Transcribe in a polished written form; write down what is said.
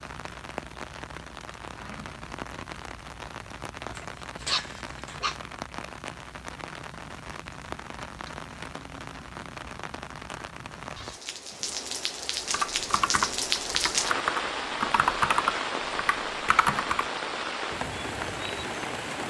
(no speech)